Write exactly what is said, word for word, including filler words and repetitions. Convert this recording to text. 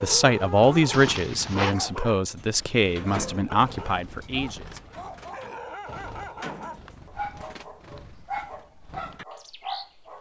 The sight of all these riches made him suppose that this cave must have been occupied for ages.